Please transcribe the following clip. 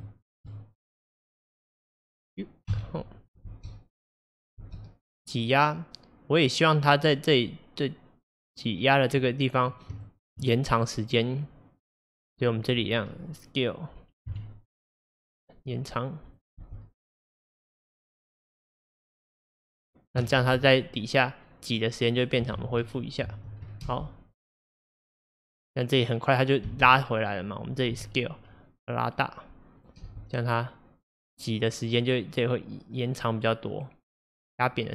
挤压，我也希望它在这挤压的这个地方延长时间，就我们这里一样 ，scale 延长。那这样它在底下挤的时间就变长，我们恢复一下。好，那这里很快它就拉回来了嘛。我们这里 scale 拉大，这样它挤的时间就会延长比较多，压扁的